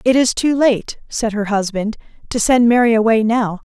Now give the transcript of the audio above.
"It is too late," said her husband, "to send Mary away now.